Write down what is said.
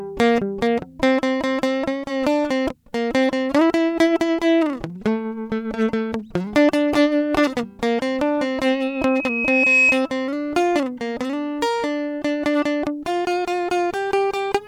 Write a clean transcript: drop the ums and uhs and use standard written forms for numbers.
(no speech)